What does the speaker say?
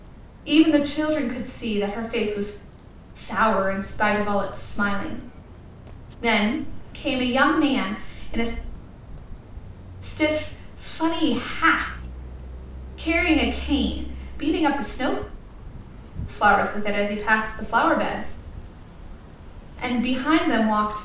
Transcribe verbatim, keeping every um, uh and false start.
Even the children could see that her face was sour in spite of all its smiling. Then came a young man in a stiff, funny hat, carrying a cane, beating up the snowflowers with it as he passed the flower beds. And behind them walked